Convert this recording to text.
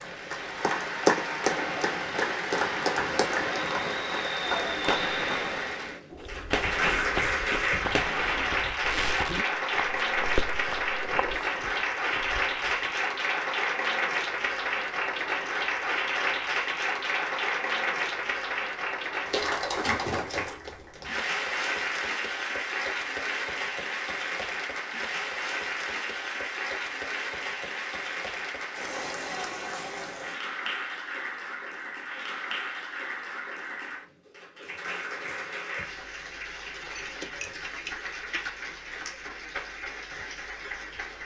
(no speech)